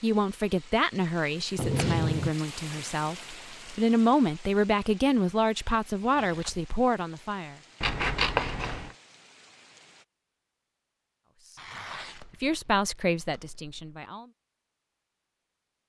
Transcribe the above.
"You won't forget that in a hurry," she said, smiling grimly to herself. But in a moment they were back again with large pots of water, which they poured on the fire. If your spouse craves that distinction, by all